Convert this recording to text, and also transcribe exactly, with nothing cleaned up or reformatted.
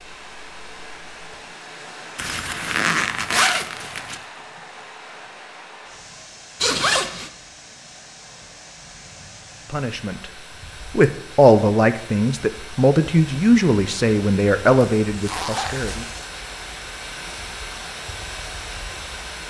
Punishment. With all the like things that multitudes usually say when they are elevated with prosperity.